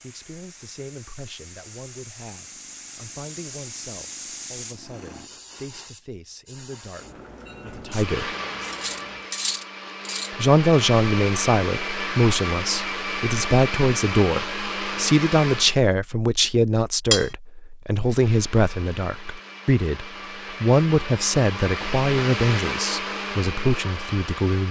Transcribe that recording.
He experienced the same impression that one would have on finding oneself, all of a sudden, face to face, in the dark, with a tiger. Jean Valjean remained silent, motionless, with his back towards the door, seated on the chair from which he had not stirred, and holding his breath in the dark. Greeted, one would have said that a choir of angels was approaching through the gloom.